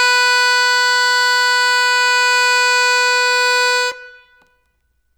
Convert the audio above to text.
(no speech)